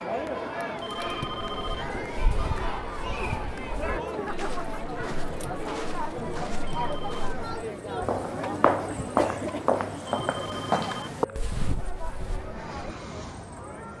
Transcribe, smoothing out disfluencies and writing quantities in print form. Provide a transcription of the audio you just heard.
(no speech)